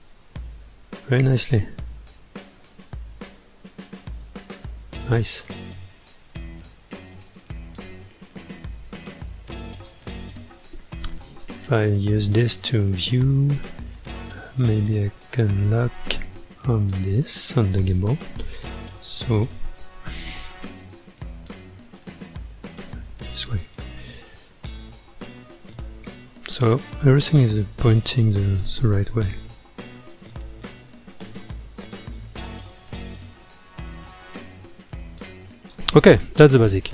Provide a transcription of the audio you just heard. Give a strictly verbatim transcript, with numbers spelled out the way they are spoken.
Very nicely. Nice. If I use this to view, maybe I can lock on this, on the gimbal. So this way. So everything is pointing the, the right way. Okay, that's the basic.